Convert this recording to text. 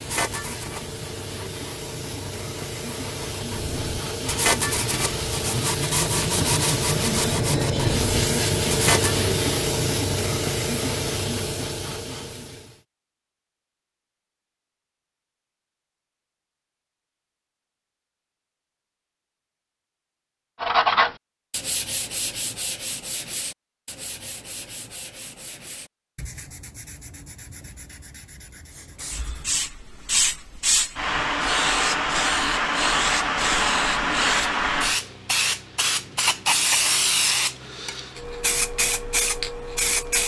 (no speech)